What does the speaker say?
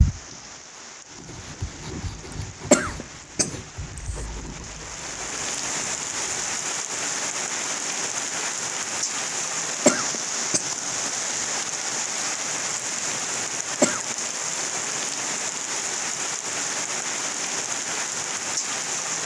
(no speech)